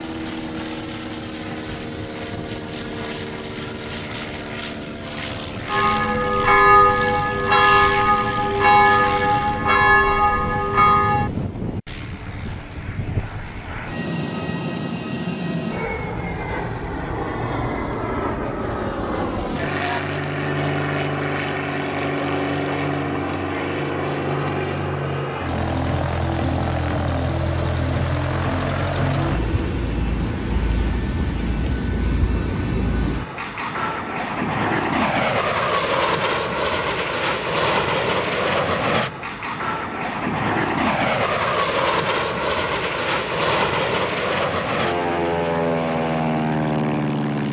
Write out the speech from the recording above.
(no speech)